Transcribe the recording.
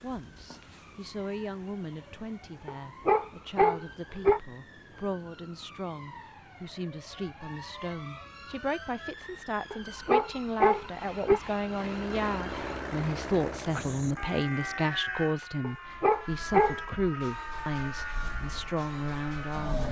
Once he saw a young woman of 20 there, a child of the people, broad and strong, who seemed asleep on the stone. She broke by fits and starts into screeching laughter at what was going on in the yard. When his thoughts settled on the pain this gash caused him, he suffered cruelly, eyes and strong round arms.